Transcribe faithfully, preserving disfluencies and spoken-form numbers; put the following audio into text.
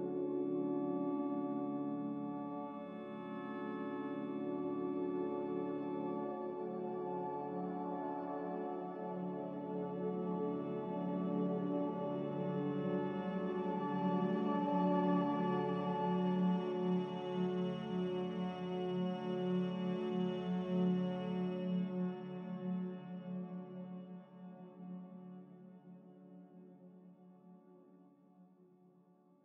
(no speech)